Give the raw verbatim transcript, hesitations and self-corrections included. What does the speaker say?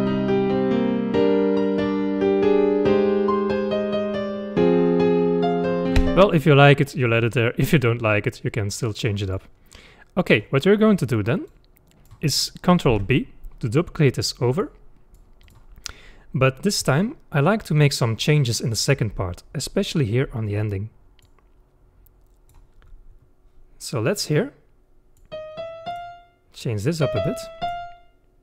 Well, if you like it, you let it there. If you don't like it, you can still change it up. Okay, what you're going to do then is Control B to duplicate this over. But this time, I like to make some changes in the second part, especially here on the ending. So let's here change this up a bit.